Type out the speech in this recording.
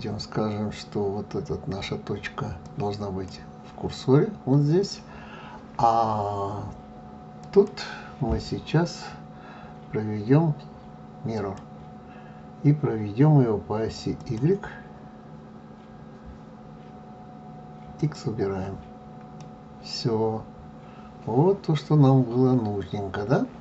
Скажем, что вот эта наша точка должна быть в курсоре, вот здесь. А тут мы сейчас проведем mirror. И проведем его по оси Y. X убираем. Все. Вот то, что нам было нужненько, да?